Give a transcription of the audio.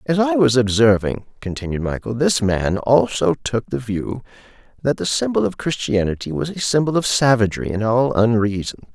"As I was observing," continued Michael, "this man also took the view that the symbol of Christianity was a symbol of savagery and all unreason.